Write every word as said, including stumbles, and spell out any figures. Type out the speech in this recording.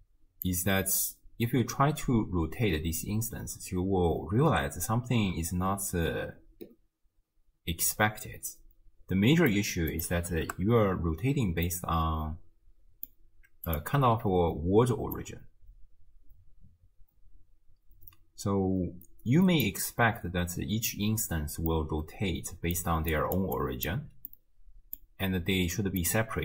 is that if you try to rotate this instance, you will realize something is not uh, expected. The major issue is that uh, you are rotating based on a kind of a word origin. So you may expect that each instance will rotate based on their own origin, and they should be separate